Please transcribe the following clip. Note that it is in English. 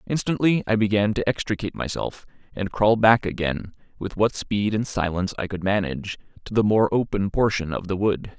Instantly, I began to extricate myself and crawl back again, with what speed and silence I could manage, to the more open portion of the wood.